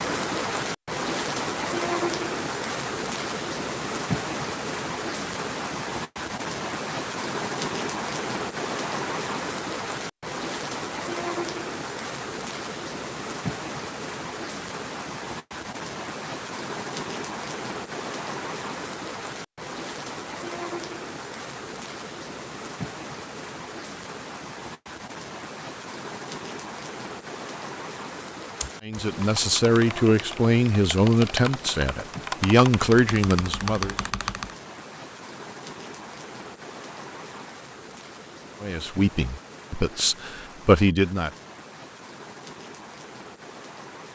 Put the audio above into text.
Finds it necessary to explain his own attempts at it. The young clergyman's mother was weeping, but he did not